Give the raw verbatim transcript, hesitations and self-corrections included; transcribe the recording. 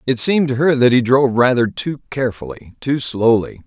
It seemed to her that he drove rather too carefully, too slowly.